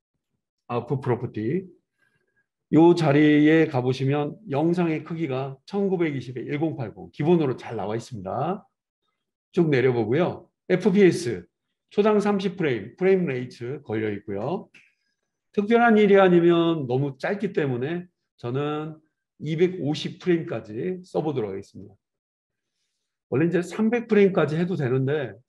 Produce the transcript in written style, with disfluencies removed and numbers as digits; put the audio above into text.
아프 프로퍼티. 이 자리에 가보시면 영상의 크기가 1920에 1080 기본으로 잘 나와 있습니다. 쭉 내려보고요. FPS 초당 30프레임, 프레임 레이트 걸려 있고요. 특별한 일이 아니면 너무 짧기 때문에 저는 250프레임까지 써보도록 하겠습니다. 원래 이제 300프레임까지 해도 되는데